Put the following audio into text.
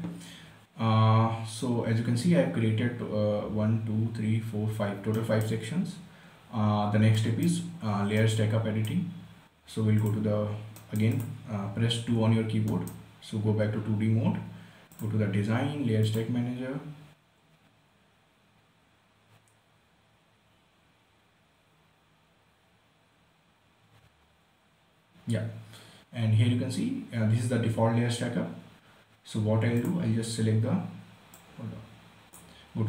So as you can see, I have created 1, 2, 3, 4, 5, total 5 sections. The next step is layer stack up editing. So we'll go to the, again, press 2 on your keyboard. So go back to 2D mode, go to the design, layer stack manager. Yeah, and here you can see this is the default layer stacker. So what I'll do, I'll just select the, go